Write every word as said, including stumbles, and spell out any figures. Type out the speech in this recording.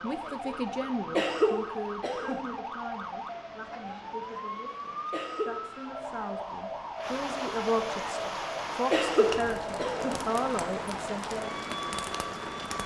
with the Vicar General who could Henry the Primate, Latimer, Bishop of Worcester, Jackson of Salisbury, Wolsey of Rochester, Fox of Hereford, Carlisle of Saint Germain.